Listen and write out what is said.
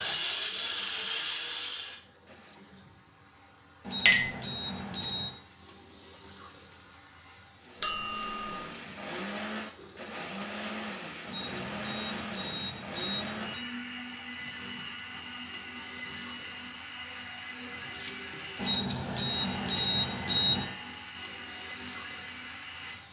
(no speech)